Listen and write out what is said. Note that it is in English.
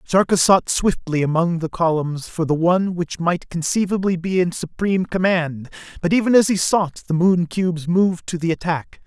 Sarka sought swiftly among the columns for the one which might conceivably be in supreme command, but even as he sought, the moon cubes moved to the attack.